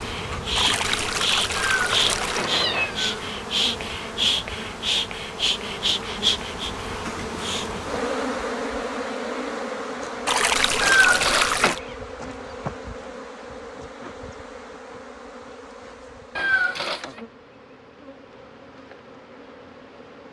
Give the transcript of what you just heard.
(no speech)